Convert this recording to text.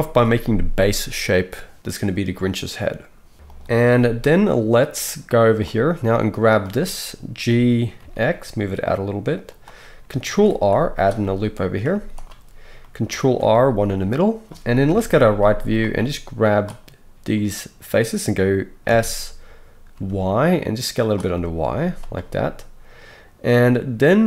by making the base shape that's going to be the Grinch's head. And then let's go over here now and grab this GX, move it out a little bit. Control R, add in a loop over here. Control R, one in the middle. And then let's get our right view and just grab these faces and go S, Y, and just scale a little bit under Y, like that. And then